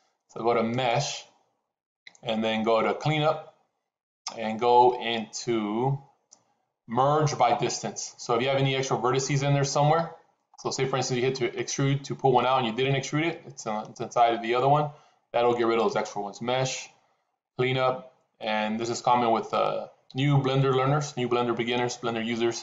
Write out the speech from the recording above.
So go to mesh and then go to cleanup and go into merge by distance. So if you have any extra vertices in there somewhere, so say for instance you hit to extrude to pull one out and you didn't extrude it, it's inside of the other one, that'll get rid of those extra ones. Mesh, cleanup, and this is common with new Blender learners, new Blender beginners, Blender users.